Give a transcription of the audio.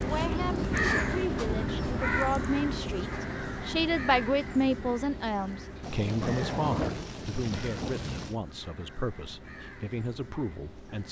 where I have the privilege of a broad main street, shaded by great maples and elms, came from his father, to whom he had written at once of his purpose, giving his approval and